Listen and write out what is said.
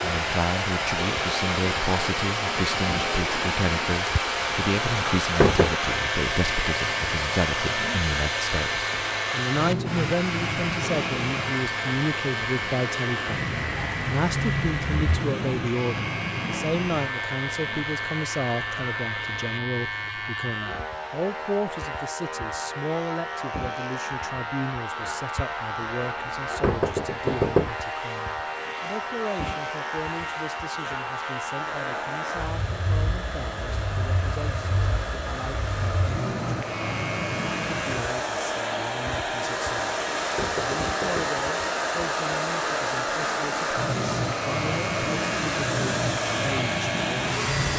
I am trying to attribute the singular paucity of distinguished political characters to the ever-increasing activity of the despotism of the majority in the United States. On the night of November the 22nd, he was communicated with by telephone, and asked if he intended to obey the order. The same night, the Council of People's Commissars telegraphed to General Buchanan. All quarters of the city, small elective revolutionary tribunals were set up by the workers and soldiers to deal with petty crime. A declaration conforming to this decision has been sent by the Commissar for Foreign Affairs to the representatives of the Allied powers in Washington. After dealings with Syria and Kazakhstan, Ivan Kolodov told Germany that it was impossible to pass any legislative decree against Belarus.